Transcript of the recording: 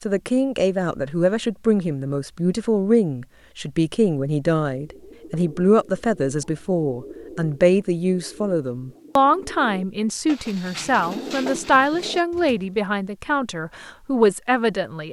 So the king gave out that whoever should bring him the most beautiful ring should be king when he died, and he blew up the feathers as before, and bade the youths follow them. Long time in suiting herself, when the stylish young lady behind the counter, who was evidently